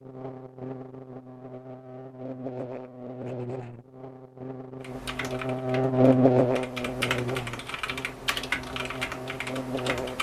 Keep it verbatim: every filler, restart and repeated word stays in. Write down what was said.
(no speech)